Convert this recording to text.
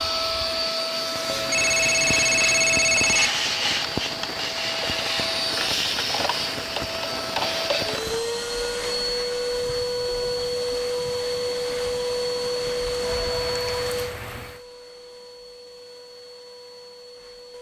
(no speech)